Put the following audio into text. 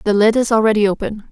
The lid is already open.